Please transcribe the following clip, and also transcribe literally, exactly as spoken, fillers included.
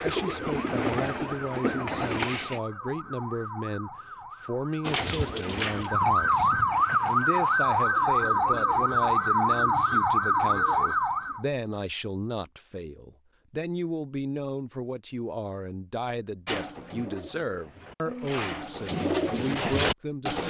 As she spoke, by the light of the rising sun, they saw a great number of men forming a circle round the house. In this I have failed, but when I denounce you to the council, then I shall not fail. Then you will be known for what you are, and die the death you deserve. Our oaths, said he, we broke them to